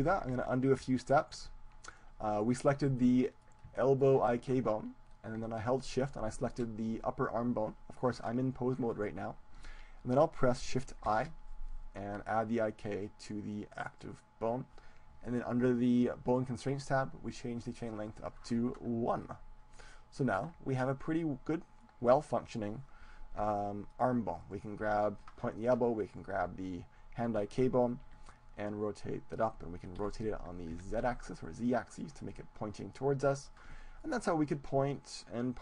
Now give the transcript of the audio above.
that, I'm going to undo a few steps. We selected the elbow IK bone, and then I held shift and I selected the upper arm bone. Of course, I'm in pose mode right now. And then I'll press shift I and add the IK to the active bone. And then under the bone constraints tab, we change the chain length up to 1. So now we have a pretty good, well-functioning arm bone. We can point the elbow, we can grab the hand IK bone and rotate that up, and we can rotate it on the Z-axis or Z-axis to make it pointing towards us. And that's how we could point and